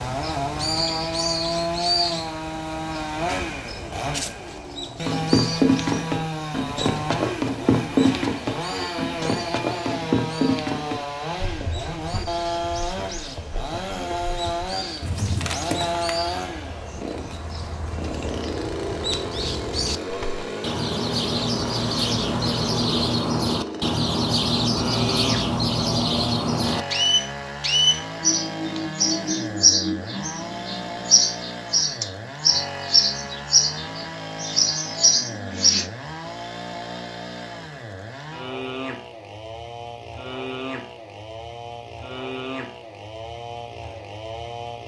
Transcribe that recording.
(no speech)